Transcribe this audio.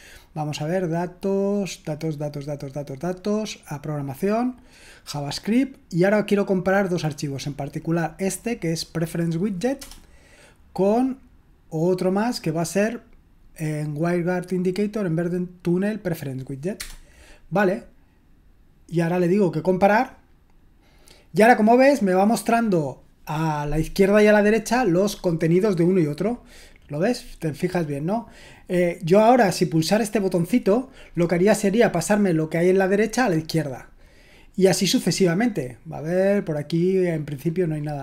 Vamos a ver datos, a programación, JavaScript, y ahora quiero comparar dos archivos, en particular este que es Preference Widget con otro más que va a ser en WireGuard Indicator en vez de Tunnel Preference Widget. Vale, y ahora le digo que comparar, y ahora como ves me va mostrando a la izquierda y a la derecha los contenidos de uno y otro. ¿Lo ves? Te fijas bien, ¿no? Yo ahora, si pulsar este botoncito, lo que haría sería pasarme lo que hay en la derecha a la izquierda. Y así sucesivamente. A ver, por aquí en principio no hay nada.